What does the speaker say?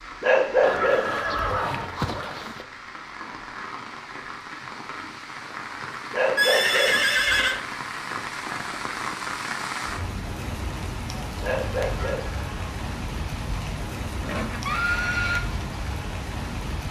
(no speech)